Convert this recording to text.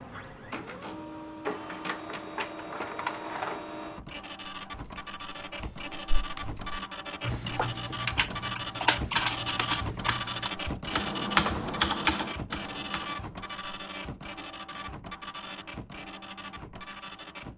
(no speech)